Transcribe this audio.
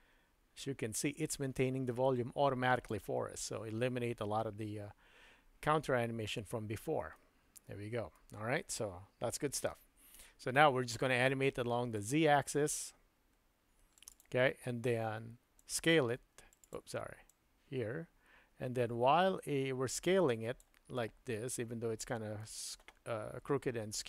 As you can see, it's maintaining the volume automatically for us, so eliminate a lot of the counter animation from before. There we go. All right, so that's good stuff. So now we're just going to animate along the z-axis, okay, and then scale it. Oops, sorry, here. And then while we're scaling it like this, even though it's kind of crooked and skewed,